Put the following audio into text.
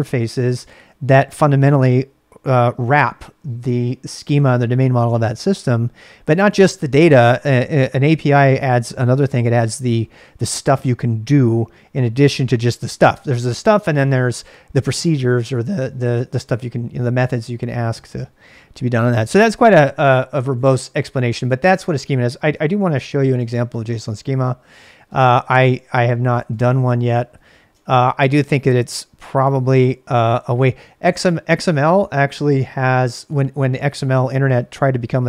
interfaces that fundamentally wrap the schema and the domain model of that system, but not just the data. An API adds another thing. It adds the stuff you can do in addition to just the stuff. There's the stuff, and then there's the procedures or the stuff you can, the methods you can ask to be done on that. So that's quite a verbose explanation, but that's what a schema is. I do want to show you an example of JSON schema. I have not done one yet. I do think that it's probably a way. XML actually has, when XML Internet tried to become